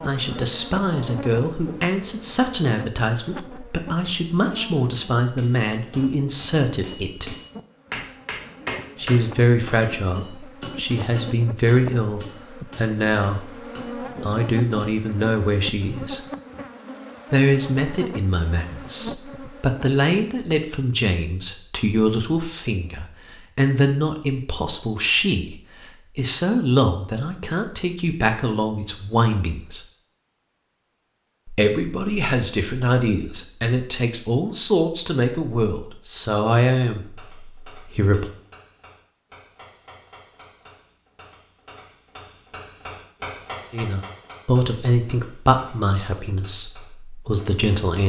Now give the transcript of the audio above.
I should despise a girl who answered such an advertisement, but I should much more despise the man who inserted it. She is very fragile. She has been very ill, and now I do not even know where she is. There is method in my madness, but the lane that led from James to your little finger, and the not impossible she, is so long that I can't take you back along its windings. Everybody has different ideas, and it takes all sorts to make a world. So I am, he replied. Nina thought of anything but my happiness, was the gentle answer.